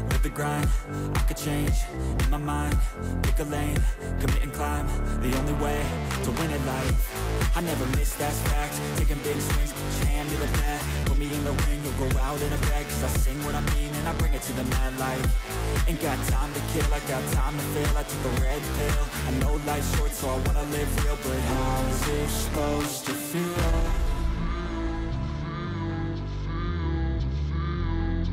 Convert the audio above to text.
Live the grind, I could change, in my mind, pick a lane, commit and climb, the only way to win at life. I never miss, that's fact, taking big swings, put your hand to the bat, put me in the ring, you'll go out in a bag, cause I sing what I mean and I bring it to the mad light. Ain't got time to kill, I got time to feel, I took a red pill, I know life's short so I wanna live real, but how's it supposed to feel?